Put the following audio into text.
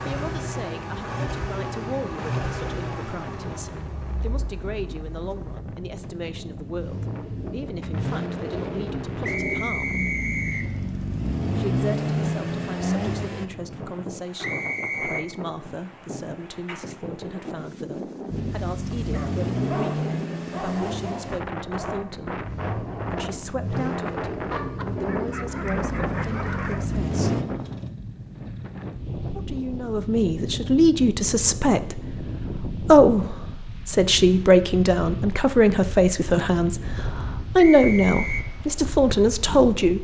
For your mother's sake, I have thought it right to warn you against such improprieties. They must degrade you in the long run, in the estimation of the world, even if in fact they do not lead you to positive harm. She exerted herself to find subjects of interest for conversation, praised Martha, the servant whom Mrs. Thornton had found for them, had asked Edith where they could greet her, about which she had spoken to Miss Thornton, and she swept out of it with the noiseless grace of a offended princess. What do you know of me that should lead you to suspect? Oh, said she, breaking down and covering her face with her hands. I know now. Mr. Thornton has told you.